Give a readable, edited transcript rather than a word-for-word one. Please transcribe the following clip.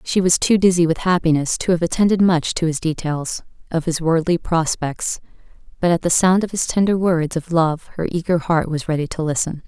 She was too dizzy with happiness to have attended much to his details of his worldly prospects, but at the sound of his tender words of love her eager heart was ready to listen.